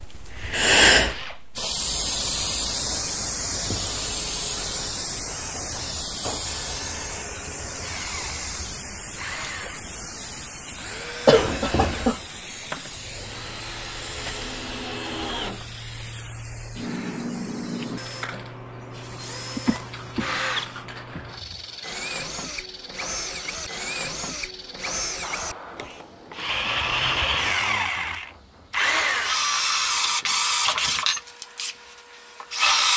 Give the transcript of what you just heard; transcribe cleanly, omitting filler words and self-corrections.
(no speech)